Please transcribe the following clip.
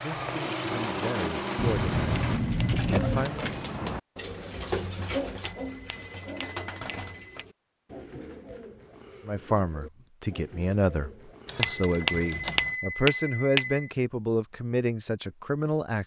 This seems to be very ordinary. And finally, my farmer to get me another. Also agree. A person who has been capable of committing such a criminal act